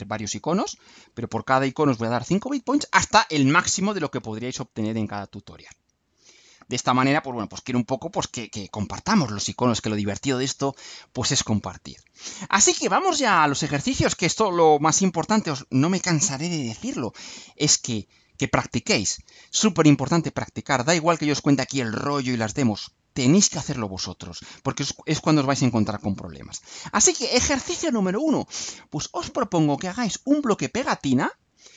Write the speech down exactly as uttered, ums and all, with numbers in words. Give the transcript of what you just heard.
varios iconos, pero por cada icono os voy a dar cinco bitpoints hasta el máximo de lo que podríais obtener en cada tutorial. De esta manera, pues bueno, pues quiero un poco pues que, que compartamos los iconos, que lo divertido de esto pues es compartir. Así que vamos ya a los ejercicios, que esto lo más importante, os, no me cansaré de decirlo, es que, que practiquéis. Súper importante practicar, da igual que yo os cuente aquí el rollo y las demos, tenéis que hacerlo vosotros, porque es cuando os vais a encontrar con problemas. Así que ejercicio número uno, pues os propongo que hagáis un bloque pegatina